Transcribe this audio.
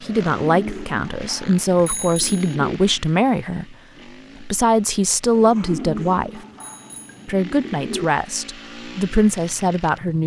He did not like the Countess, and so, of course, he did not wish to marry her. Besides, he still loved his dead wife. After a good night's rest, the princess set about her new